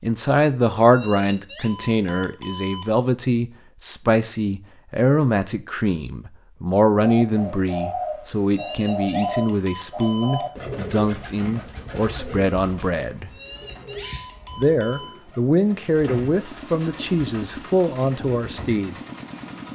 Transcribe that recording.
Inside the hard rind container is a velvety, spicy, aromatic cream, more runny than brie, so it can be eaten with a spoon, dunked in, or spread on bread. There, the wind carried a whiff from the cheeses full onto our steed.